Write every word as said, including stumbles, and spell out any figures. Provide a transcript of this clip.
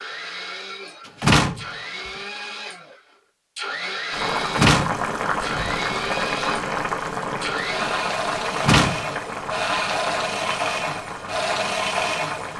(no speech)